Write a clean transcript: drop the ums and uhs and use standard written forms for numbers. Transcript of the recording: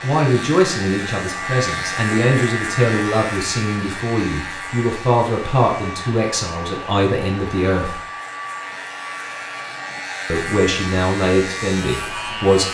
While rejoicing in each other's presence, and the angels of eternal love were singing before you, you were farther apart than two exiles at either end of the earth. Where she now lay extended was